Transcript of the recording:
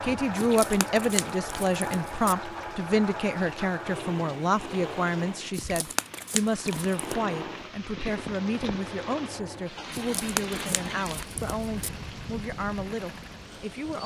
Katie drew up in evident displeasure and prompt to vindicate her character for more lofty acquirements, she said, "You must observe quiet and prepare for a meeting with your own sister, who will be here within an hour. But only move your arm a little. If you were